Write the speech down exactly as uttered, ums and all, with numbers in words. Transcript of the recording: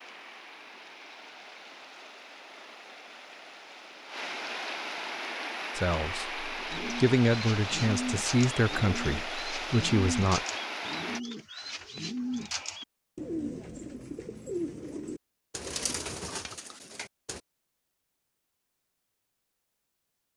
giving Edward a chance to seize their country, which he was not.